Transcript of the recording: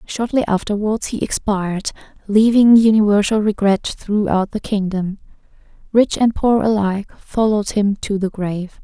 Shortly afterwards he expired, leaving universal regret throughout the kingdom. Rich and poor alike followed him to the grave.